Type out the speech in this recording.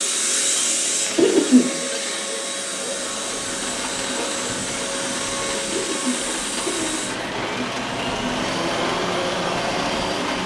(no speech)